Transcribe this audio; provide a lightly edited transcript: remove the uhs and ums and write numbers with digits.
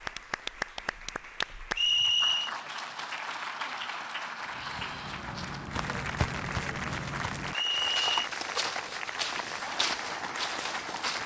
(no speech)